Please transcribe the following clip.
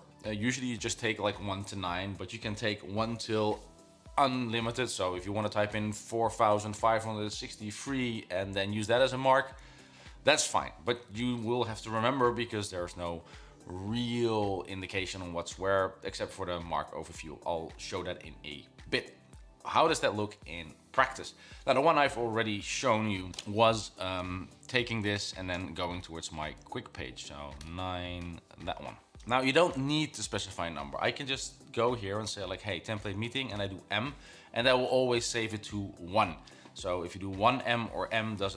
Usually you just take like 1 to 9, but you can take 1 till unlimited. So if you want to type in 4563 and then use that as a mark, that's fine. But you will have to remember, because there's no real indication on what's where except for the mark overview. I'll show that in a bit. How does that look in practice? Now, the one I've already shown you was taking this and then going towards my quick page. So 9, that one. Now, you don't need to specify a number. I can just go here and say like, hey, template meeting, and I do M, and that will always save it to 1. So if you do 1M or M, doesn't